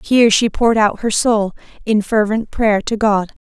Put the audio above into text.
Here she poured out her soul in fervent prayer to God.